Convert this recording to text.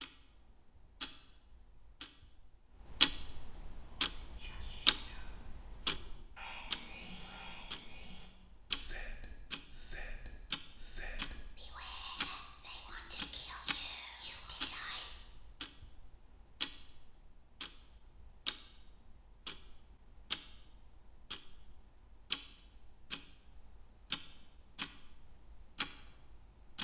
(no speech)